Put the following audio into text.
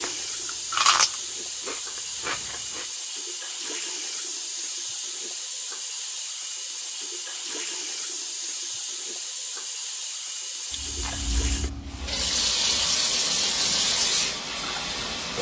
(no speech)